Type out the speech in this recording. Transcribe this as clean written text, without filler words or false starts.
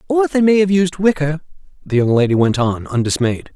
Or they may have used wicker, the young lady went on, undismayed.